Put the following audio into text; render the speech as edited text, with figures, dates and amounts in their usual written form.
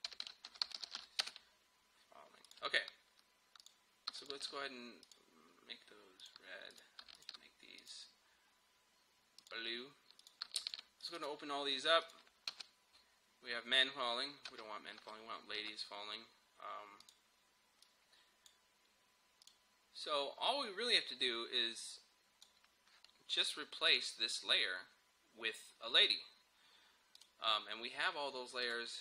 Falling. Okay. So let's go ahead and make those red. Make these blue. Let's go to open all these up. We have men falling. We don't want men falling. We want ladies falling. So all we really have to do is just replace this layer with a lady. And we have all those layers